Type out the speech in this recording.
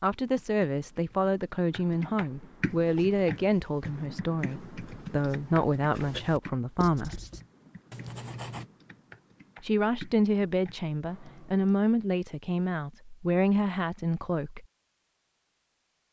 After the service, they followed the clergyman home, where Lida again told him her story, though not without much help from the farmer. She rushed into her bedchamber, and a moment later came out, wearing her hat and cloak.